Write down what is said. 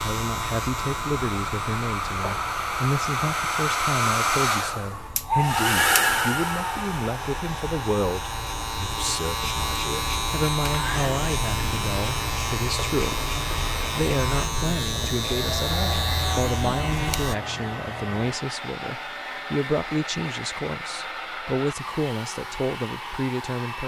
I will not have you take liberties with your maid to-night, and this is not the first time I have told you so. Indeed, you would not be in love with him for the world. You search, my dear. Never mind how I have to go. It is true. They are not planning to invade us at all. About a mile in the direction of the Nueces River, he abruptly changed his course, but with a coolness that told of a predetermined purpose.